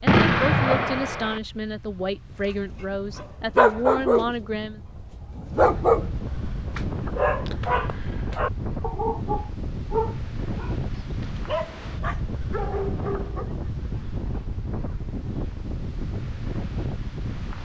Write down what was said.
and they both looked in astonishment at the white, fragrant rose, at the worn monogram.